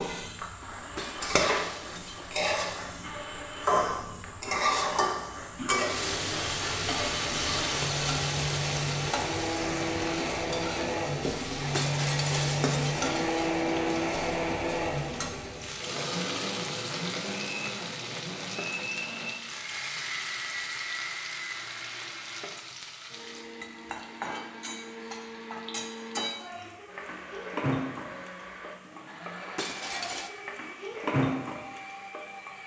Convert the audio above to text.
(no speech)